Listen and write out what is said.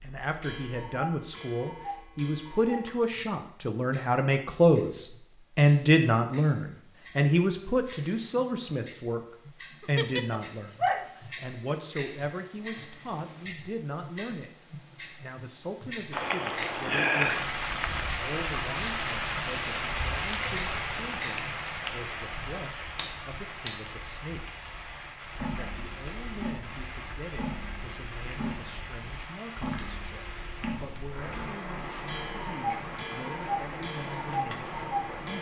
And after he had done with school, he was put into a shop to learn how to make clothes, and did not learn. And he was put to do silversmith's work, and did not learn. And whatsoever he was taught, he did not learn it. Now the sultan of the city, all the wise men said that the blind king's children was the flesh of the king of the snakes, and that the only man who could get it was a man with a strange mark on his chest. But wherever they chanced to be, there every man remained.